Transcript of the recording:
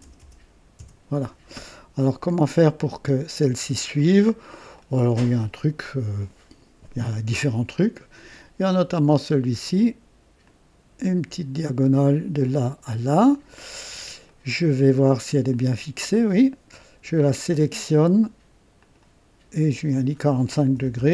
Voilà. Alors comment faire pour que celle-ci suive? Alors il y a un truc, il y a différents trucs. Il y a notamment celui-ci, une petite diagonale de là à là. Je vais voir si elle est bien fixée, oui. Je la sélectionne et je lui indique 45 degrés.